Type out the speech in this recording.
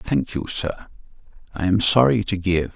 Thank you, sir. I am sorry to give